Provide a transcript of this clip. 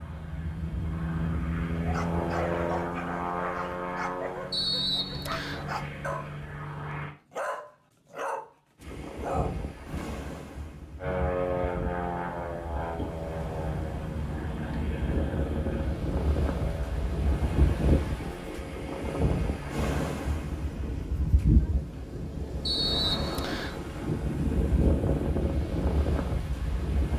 (no speech)